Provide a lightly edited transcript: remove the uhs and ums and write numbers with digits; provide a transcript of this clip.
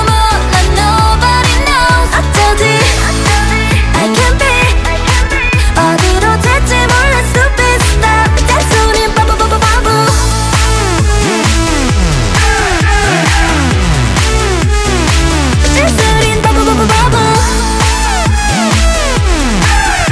(no speech)